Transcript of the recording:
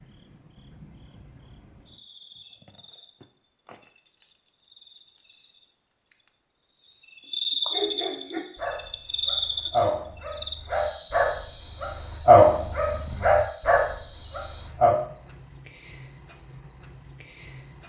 Oh. Oh. Oh.